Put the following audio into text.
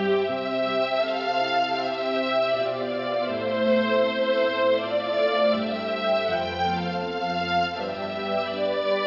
(no speech)